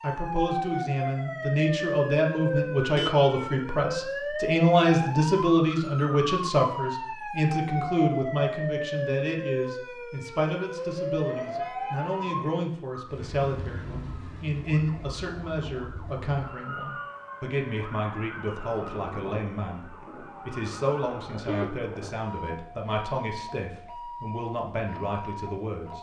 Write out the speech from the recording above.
I propose to examine the nature of that movement which I call the free press, to analyze the disabilities under which it suffers, and to conclude with my conviction that it is, in spite of its disabilities, not only a growing force but a salutary one, and in a certain measure a conquering one. Forgive me if my Greek doth halt like a lame man. It is so long since I have heard the sound of it that my tongue is stiff and will not bend rightly to the words.